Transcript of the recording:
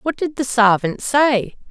What did the servant say?